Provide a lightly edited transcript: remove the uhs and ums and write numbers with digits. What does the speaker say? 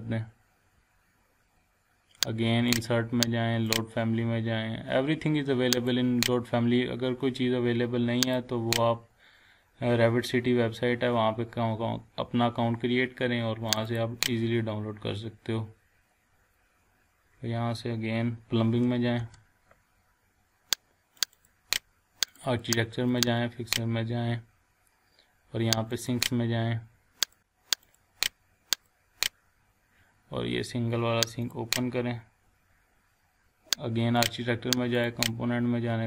दें, again insert में जाएं, लोड फैमिली में जाएं, everything is available in load family. अगर कोई चीज़ अवेलेबल नहीं है तो वो आप रैबिट सिटी वेबसाइट है, वहाँ पे अपना अकाउंट क्रिएट करें और वहाँ से आप इजीली डाउनलोड कर सकते हो। यहाँ से अगेन प्लम्बिंग में जाएं, आर्किटेक्चर में जाएं, फिक्सर में जाएं और यहाँ पे सिंक्स में जाएं और ये सिंगल वाला सिंक ओपन करें। अगेन आर्किटेक्चर में जाए, कंपोनेंट में जाने